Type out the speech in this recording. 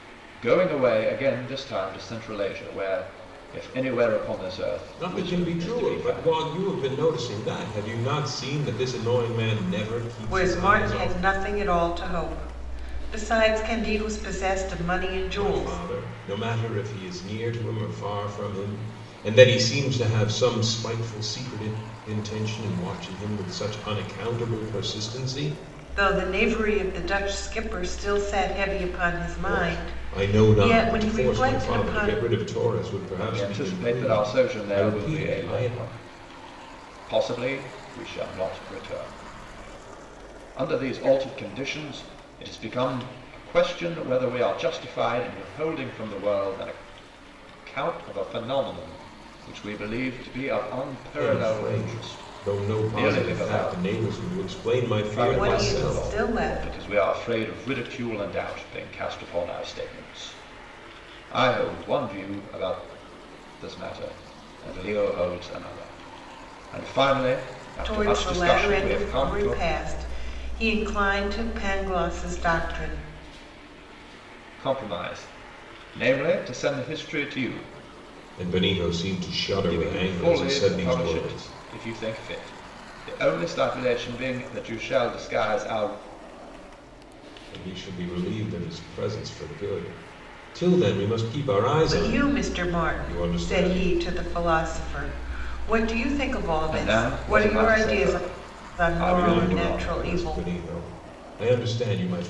Going away again, this time to Central Asia, where, if anywhere upon this earth, nothing can be truer. But while you have been noticing that, have you not seen that this annoying man never keeps? Whereas Martin had nothing at all to hope. Besides, Candide was possessed of money and jewels. Father, no matter if he is near to him or far from him, and that he seems to have some spiteful secret intention in watching him with such unaccountable persistency. Though the knavery of the Dutch skipper still sat heavy upon his mind. I know not. Yet when he reflected upon to get rid of Torres would perhaps we anticipate that our sojourn there will be a long one. Possibly we shall not return. Under these altered conditions, it has become a question whether we are justified in withholding from the world an account of a phenomenon which we believe to be of unparalleled interest. Though no positive fact enables me to explain my fear myself. Still left. Because we are afraid of ridicule and doubt being cast upon our statements. I hold one view about this matter, and Leo holds another. And finally, after much discussion, we have come to he inclined to Pangloss's doctrine. Compromise. Namely, to send the history to you. And Benito seemed to shudder with anger as he said these words. If you think fit. The only stipulation being that you shall disguise our... And we shall be relieved of his presence for good. Till then, we must keep our eyes on you, Mr. Martin, said he to the philosopher. What do you think of all this? Now, what are your ideas on moral and natural evil? Benito, I understand you might